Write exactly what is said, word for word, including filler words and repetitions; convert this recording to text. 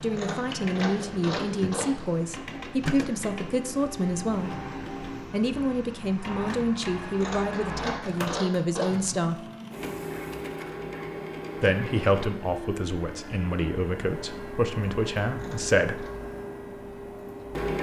During the fighting in the mutiny of Indian sepoys, he proved himself a good swordsman as well. And even when he became commander-in-chief, he would ride with a tent-pegging team of his own staff. Then he helped him off with his wet and muddy overcoat, pushed him into a chair, and said,